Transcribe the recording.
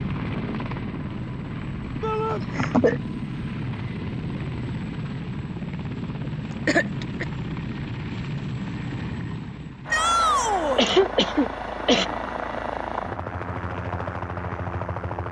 No!